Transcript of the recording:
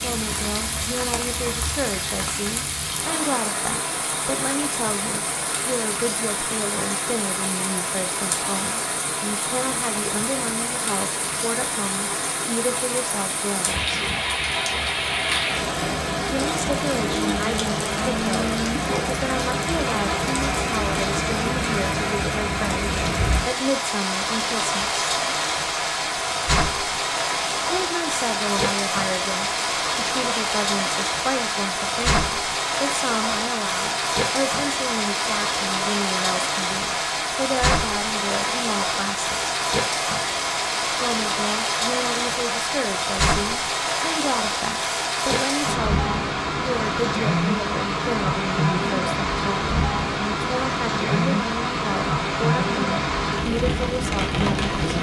Oh my girl, you're letting your fear discouraged, I see. I'm glad of that. But let me tell you, you're a good deal paler and thinner than when you first went home. And you cannot have you undermining your health, stored up home, either for yourself or others. Given the stipulation that I didn't take care of, but that I must be allowed 2 months' holidays during the year to visit my friends, at midsummer and Christmas. I have known several of my higher guests, who treated their governnesses quite as wonderful families, but some, I allow, are as insolent and exacting as anyone else can be, for there are bad and good in all classes. Well, my girl, you're not easily discouraged, I see. I'm glad of that, but let me tell you, you're a good deal paler and thinner than when you first went home, and you cannot have your undermining health, stored up home, either for yourself or others.